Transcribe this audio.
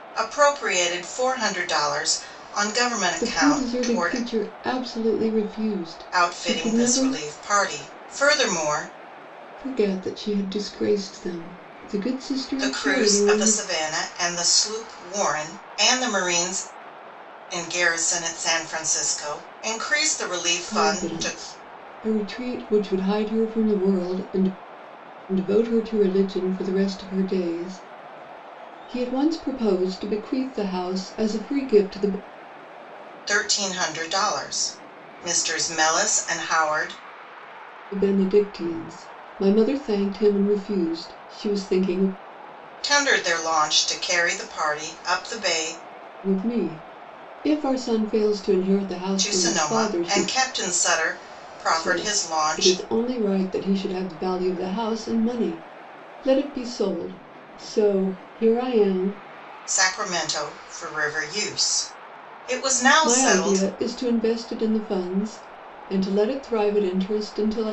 appropriated $400 on government account toward absolutely refused outfitting this relief party. Furthermore, forgot that she had disgraced them. The good sister, the crews of the Savannah and the sloop Warren and the Marines in garrison at San Francisco increased the relief fund to a retreat which would hide her from the world and devote her to religion for the rest of her days. He had once proposed to bequeath the house as a free gift to the $1,300. Messrs. Mellis and Howard, the Benedictines. My mother thanked him and refused. She was thinking of tendered their launch to carry the party up the bay with me. If our son fails to inherit the house from his father, and Captain Sutter proffered his launch. It is only right that he should have the value of the house and money. Let it be sold. So, here I am, Sacramento, for river use. It was now settled. My idea is to invest it in the funds and to let it thrive at interest until